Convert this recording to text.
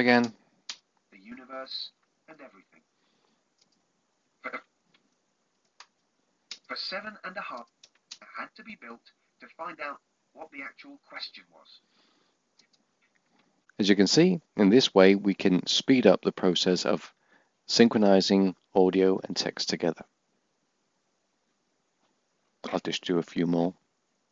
again. The universe and everything. For 7.5 had to be built to find out what the actual question was. As you can see, in this way we can speed up the process of synchronizing audio and text together. I'll just do a few more.